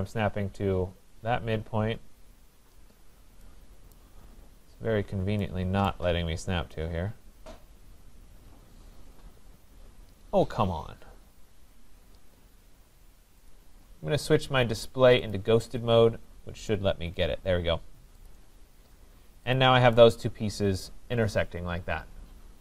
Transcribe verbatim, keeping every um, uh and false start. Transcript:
I'm snapping to that midpoint. It's very conveniently not letting me snap to here. Oh, come on. I'm going to switch my display into ghosted mode, which should let me get it. There we go. And now I have those two pieces intersecting like that.